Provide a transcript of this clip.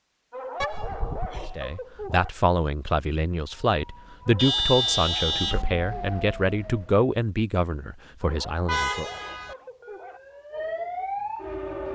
Day, that following Clavileño's flight, the Duke told Sancho to prepare and get ready to go and be governor for his island.